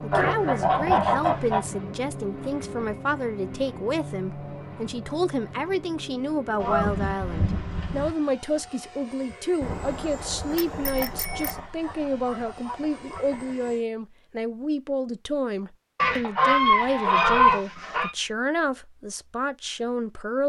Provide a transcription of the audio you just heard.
Dad was great help in suggesting things for my father to take with him, and she told him everything she knew about Wild Island. Now that my tusk is ugly too, I can't sleep nights just thinking about how completely ugly I am, and I weep all the time. In the dim light of the jungle, but sure enough, the spot shone pearly.